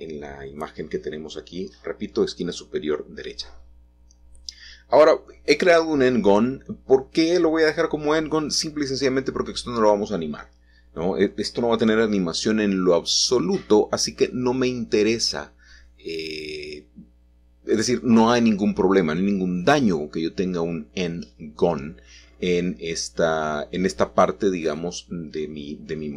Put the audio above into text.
en la imagen que tenemos aquí. Repito, esquina superior derecha. Ahora, he creado un endgun. ¿Por qué lo voy a dejar como endgun? Simple y sencillamente porque esto no lo vamos a animar, ¿no? Esto no va a tener animación en lo absoluto, así que no me interesa. Es decir, no hay ningún problema, no hay ningún daño que yo tenga un endgun en esta parte, digamos, de mi